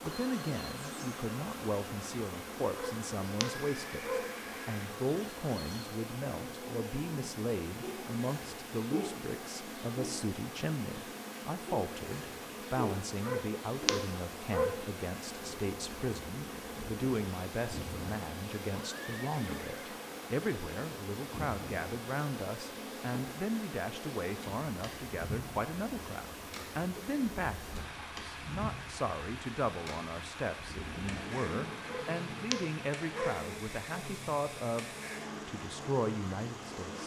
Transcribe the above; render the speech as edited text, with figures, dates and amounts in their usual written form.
But then again, you could not well conceal a corpse in someone's waistcoat, and gold coins would melt or be mislaid amongst the loose bricks of a sooty chimney. I faltered, balancing the outwitting of Kent against State's prison, the doing my best for Madge against the wrong of it. Everywhere a little crowd gathered round us, and then we dashed away far enough to gather quite another crowd, and then back, not sorry to double on our steps if need were, and leading every crowd with the happy thought of, to destroy United States